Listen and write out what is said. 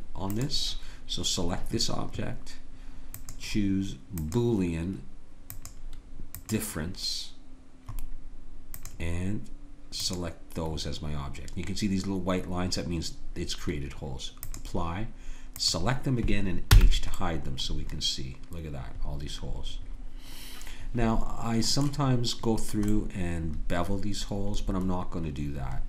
on this. So select this object, choose Boolean difference, and select those as my object. You can see these little white lines. That means it's created holes. Apply, select them again, and H to hide them so we can see. Look at that, all these holes. Now I sometimes go through and bevel these holes, but I'm not going to do that.